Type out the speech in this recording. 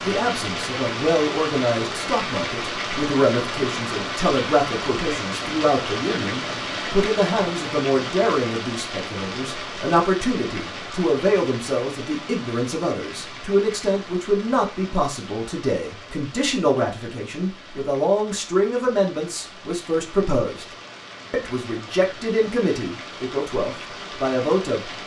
The absence of a well-organized stock market, with the ramifications of telegraphic quotations throughout the Union, put in the hands of the more daring of these speculators an opportunity to avail themselves of the ignorance of others, to an extent which would not be possible today. Conditional ratification, with a long string of amendments, was first proposed. It was rejected in committee, April 12th, by a vote of